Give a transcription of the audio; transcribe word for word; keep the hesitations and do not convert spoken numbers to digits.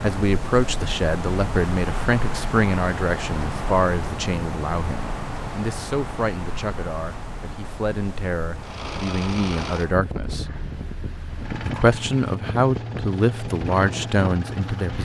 As we approached the shed, the leopard made a frantic spring in our direction as far as the chain would allow him, and this so frightened the chukadar that he fled in terror, leaving me in utter darkness. The question of how to lift the large stones into their position